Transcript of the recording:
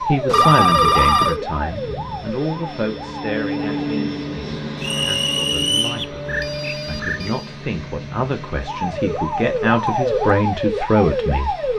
He was silent again for a time, and all the folks staring at his the life of him. I could not think what other questions he could get out of his brain to throw at me.